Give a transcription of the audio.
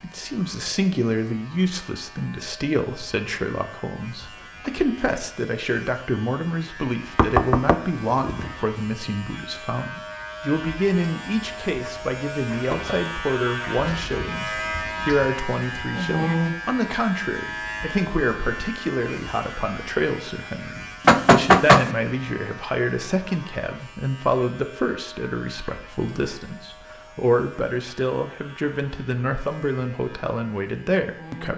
"It seems a singularly useless thing to steal," said Sherlock Holmes. "I confess that I share Dr. Mortimer's belief that it will not be long before the missing boot is found. You will begin in each case by giving the outside porter 1 shilling. Here are 23 shillings. On the contrary, I think we are particularly hot upon the trail, Sir Henry. I should then at my leisure have hired a second cab, and followed the first at a respectful distance, or, better still, have driven to the Northumberland Hotel and waited there.